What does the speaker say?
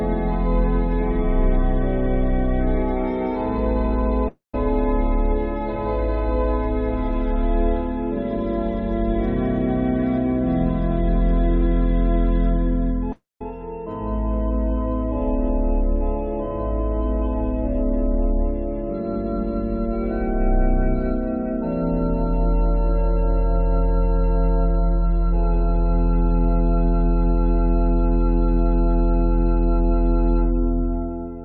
(no speech)